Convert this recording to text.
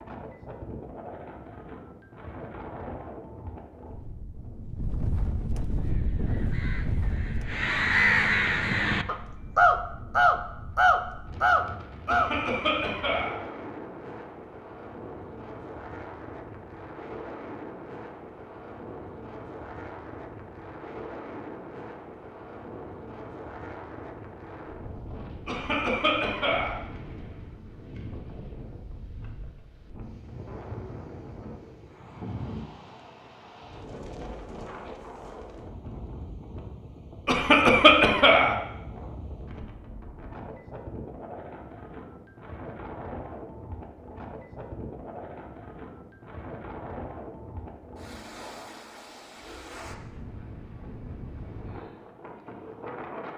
(no speech)